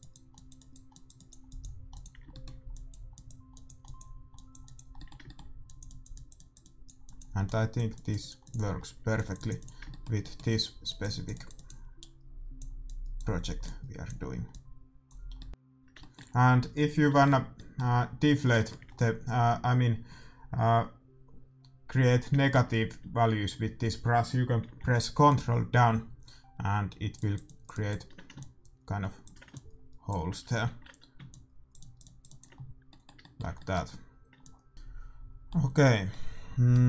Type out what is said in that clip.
And I think this works perfectly with this specific project we are doing. And if you wanna deflate the, create negative values with this brush, you can press Ctrl down and it will create kind of holes there, like that. Okay.